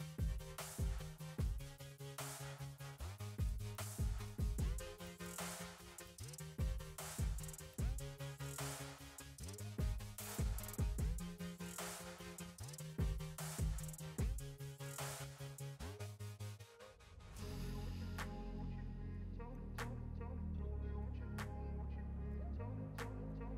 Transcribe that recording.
(no speech)